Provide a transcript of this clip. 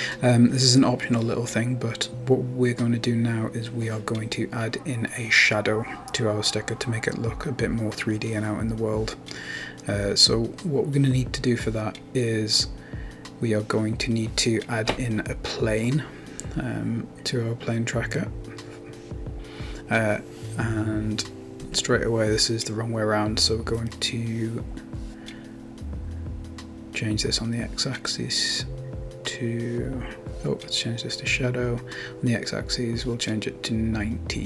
This is an optional little thing, but what we're going to do now is we are going to add in a shadow to our sticker to make it look a bit more 3D and out in the world. So what we're going to need to do for that is we are going to need to add in a plane to our plane tracker, and straight away this is the wrong way around, so we're going to change this on the x-axis to, let's change this to shadow. On the x-axis we'll change it to 90.